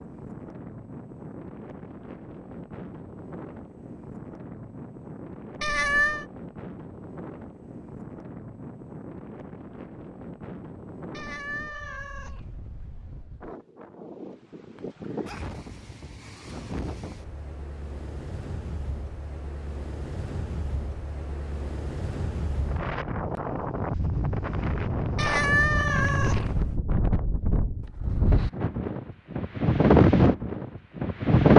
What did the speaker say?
(no speech)